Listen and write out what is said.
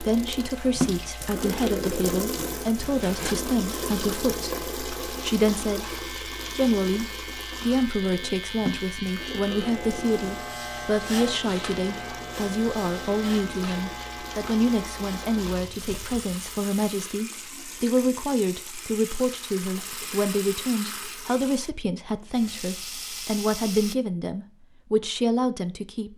Then she took her seat at the head of the table and told us to stand at her foot. She then said, "Generally, the Emperor takes lunch with me when we have the theater, but he is shy today, as you are all new to him, that when eunuchs went anywhere to take presents for Her Majesty, they were required to report to her, when they returned, how the recipient had thanked her, and what had been given them, which she allowed them to keep.